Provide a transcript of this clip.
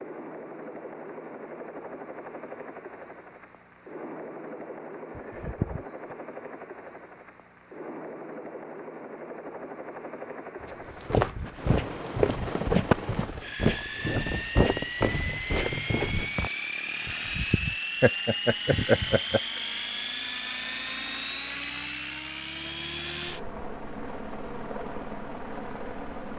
(no speech)